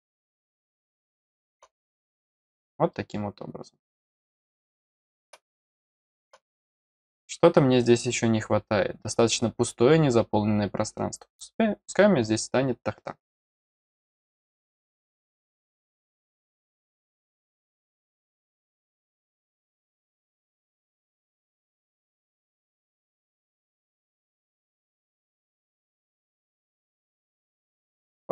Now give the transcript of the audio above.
Вот таким вот образом. Что-то мне здесь еще не хватает. Достаточно пустое, незаполненное пространство. Пускай у меня здесь станет тахта.